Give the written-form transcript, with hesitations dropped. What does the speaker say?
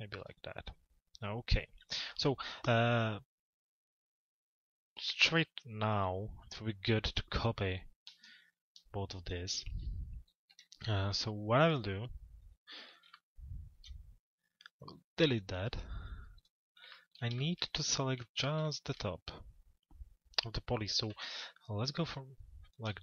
maybe like that. Okay, so straight now it will be good to copy both of these. So what I will do, I'll delete that. I need to select just the top of the poly, so let's go from like